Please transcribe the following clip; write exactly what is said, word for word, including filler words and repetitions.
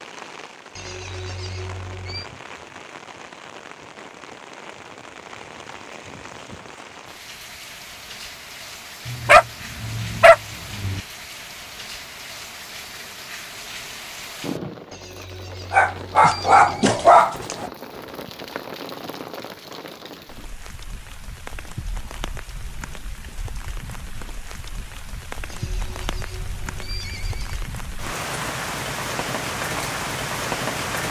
(no speech)